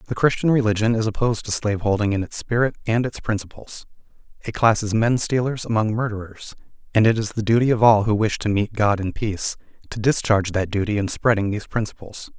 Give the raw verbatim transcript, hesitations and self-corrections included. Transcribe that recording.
The Christian religion is opposed to slaveholding in its spirit and its principles. It classes men stealers among murderers, and it is the duty of all who wish to meet God in peace to discharge that duty in spreading these principles.